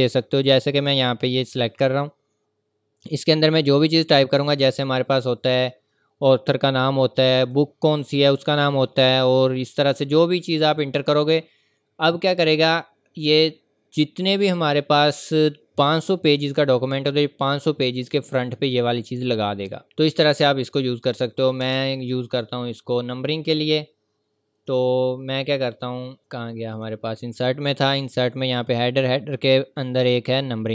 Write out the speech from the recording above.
दे सकते हो। जैसे कि मैं यहाँ पे ये सिलेक्ट कर रहा हूँ, इसके अंदर मैं जो भी चीज़ टाइप करूँगा, जैसे हमारे पास होता है ऑथर का नाम होता है, बुक कौन सी है उसका नाम होता है, और इस तरह से जो भी चीज़ आप इंटर करोगे, अब क्या करेगा, ये जितने भी हमारे पास 500 पेजेस का डॉक्यूमेंट है तो ये 500 पेजेस के फ्रंट पे ये वाली चीज़ लगा देगा। तो इस तरह से आप इसको यूज़ कर सकते हो। मैं यूज़ करता हूँ इसको नंबरिंग के लिए, तो मैं क्या करता हूँ, कहाँ गया, हमारे पास इंसर्ट में था, इंसर्ट में यहाँ पे हेडर के अंदर एक है नंबरिंग।